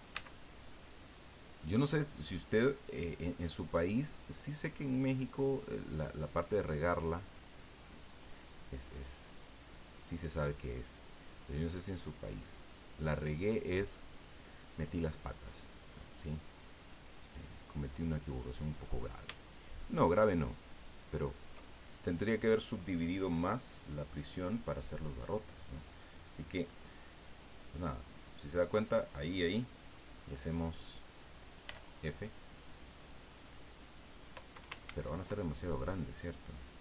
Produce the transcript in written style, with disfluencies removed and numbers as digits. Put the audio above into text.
Yo no sé si usted en su país, sí sé que en México la parte de regarla sí se sabe qué es. Pero yo no sé si en su país. La regué es metí las patas, ¿sí? Cometí una equivocación un poco grave. No, grave no, pero tendría que haber subdividido más la prisión para hacer los barrotes, ¿no? Así que, pues nada, si se da cuenta, ahí, y hacemos F. Pero van a ser demasiado grandes, ¿cierto?